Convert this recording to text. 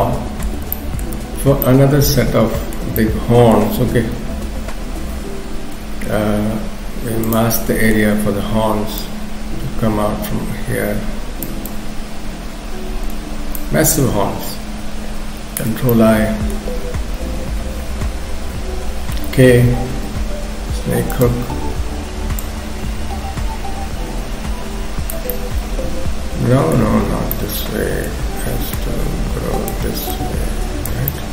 for another set of the horns. Okay, we mask the area for the horns to come out from here. Massive horns. Control I. K. Snake hook. No, not this way. It has to grow this way.